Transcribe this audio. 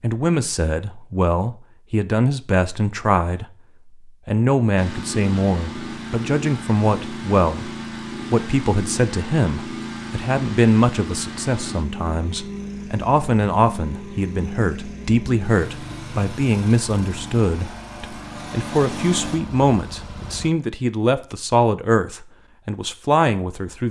And Wemyss said, well, he had done his best and tried, and no man could say more, but judging from what people had said to him, it hadn't been much of a success sometimes, and often he had been hurt, deeply hurt, by being misunderstood. And for a few sweet moments, it seemed that he had left the solid earth, and was flying with her through